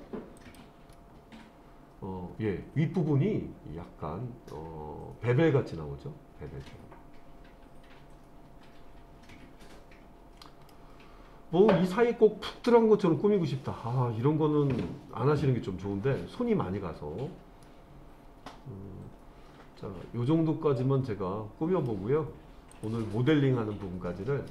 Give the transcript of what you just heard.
예, 윗부분이 약간 베벨 같이 나오죠. 베벨. 뭐 이 사이에 꼭 푹 들어간 것처럼 꾸미고 싶다. 아, 이런 거는 안 하시는 게 좀 좋은데 손이 많이 가서 자, 요 정도까지만 제가 꾸며보고요. 오늘 모델링 하는 부분까지를